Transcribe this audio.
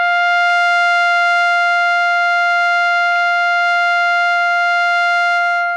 (no speech)